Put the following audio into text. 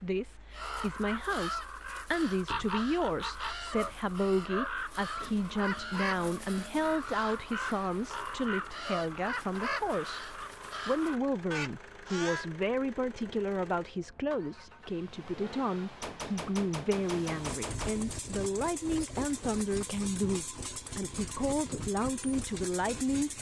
"This is my house, and this to be yours," said Havogi as he jumped down and held out his arms to lift Helga from the horse. When the wolverine, who was very particular about his clothes, came to put it on, he grew very angry, and the lightning and thunder can do, and he called loudly to the lightning